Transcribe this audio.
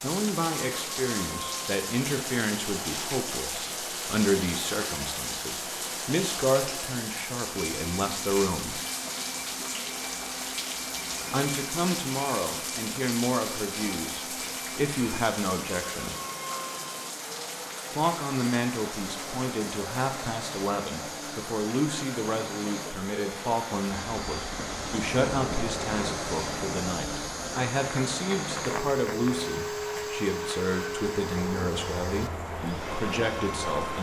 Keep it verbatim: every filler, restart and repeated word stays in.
knowing by experience that interference would be hopeless under these circumstances, Miss Garth turned sharply and left the room. I'm to come tomorrow and hear more of her views, if you have no objection. The clock on the mantelpiece pointed to half past eleven before Lucy the Resolute permitted Falkland the Helpless to shut up his task book for the night. I have conceived the part of Lucy, she observed with the demurest gravity, and project itself